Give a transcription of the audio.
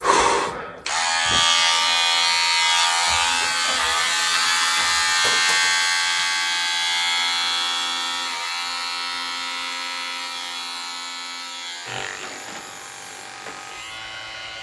(no speech)